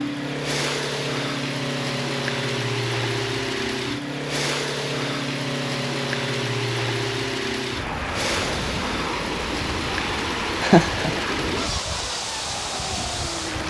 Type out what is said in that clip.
(no speech)